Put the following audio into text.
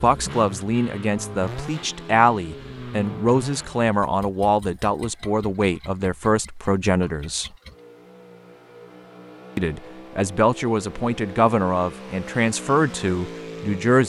Foxgloves lean against the pleached alley, and roses clamber on a wall that doubtless bore the weight of their first progenitors. As Belcher was appointed governor of and transferred to New Jersey,